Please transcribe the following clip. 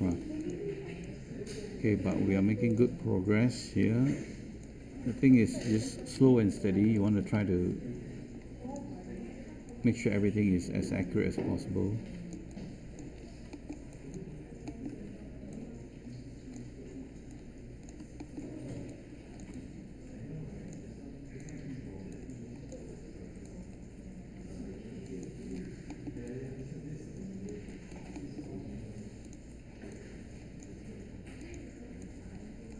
Okay, but we are making good progress here. The thing is just slow and steady. You want to try to make sure everything is as accurate as possible.